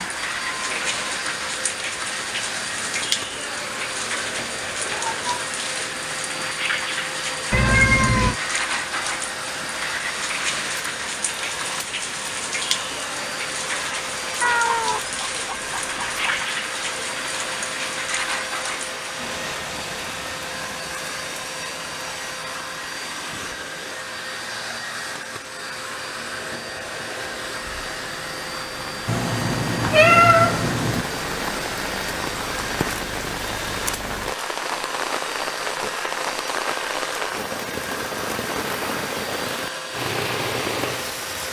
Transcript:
(no speech)